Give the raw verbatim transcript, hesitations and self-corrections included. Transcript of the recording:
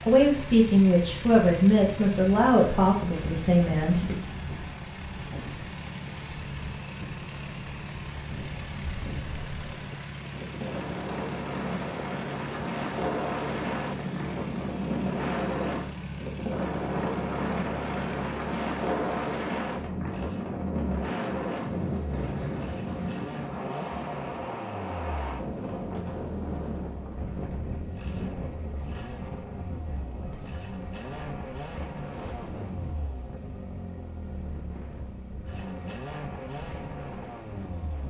a way of speaking which whoever admits must allow it possible for the same man to be